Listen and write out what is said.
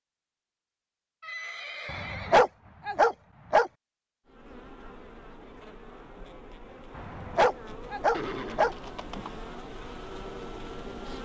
(no speech)